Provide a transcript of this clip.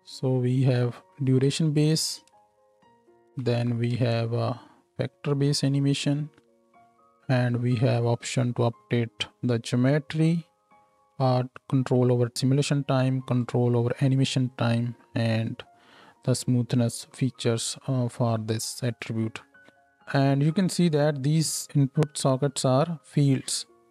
So we have duration base, then we have a vector base animation, and we have option to update the geometry, control over simulation time, control over animation time, and the smoothness features for this attribute. And you can see that these input sockets are fields.